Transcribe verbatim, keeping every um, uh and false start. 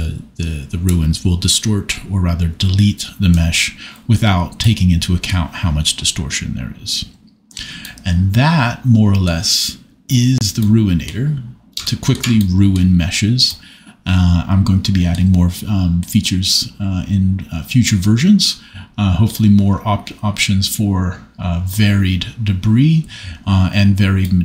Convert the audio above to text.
the, the ruins will distort, or rather delete, the mesh without taking into account how much distortion there is. And that, more or less, is the Ruinator to quickly ruin meshes. Uh, I'm going to be adding more um, features uh, in uh, future versions, uh, hopefully more op options for uh, varied debris uh, and varied